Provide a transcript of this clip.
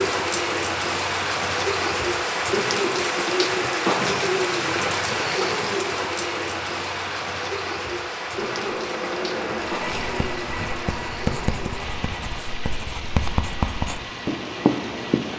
(no speech)